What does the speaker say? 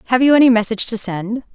Have you any message to send?